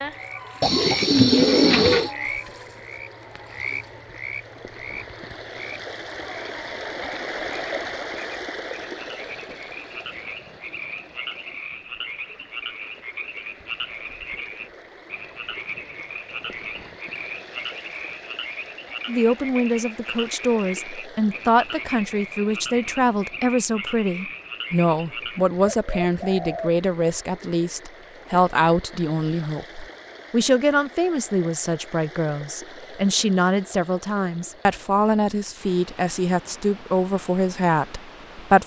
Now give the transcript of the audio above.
The open windows of the coach doors, and thought the country through which they travelled ever so pretty. No, what was apparently the greater risk at least held out the only hope. We shall get on famously with such bright girls, and she nodded several times. Had fallen at his feet as he had stooped over for his hat, but